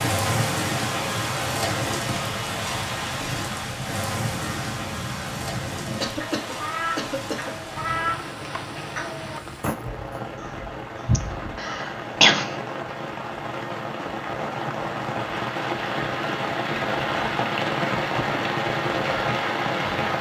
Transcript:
(no speech)